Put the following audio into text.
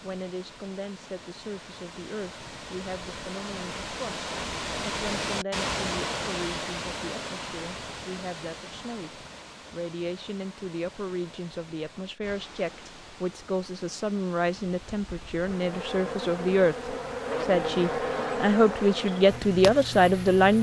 When it is condensed at the surface of the Earth, we have the phenomenon of frost, but when condensed in the upper regions of the atmosphere, we have that of snow. Radiation into the upper regions of the atmosphere is checked, which causes a sudden rise in the temperature near the surface of the Earth, said she. I hoped we should get to the other side of the line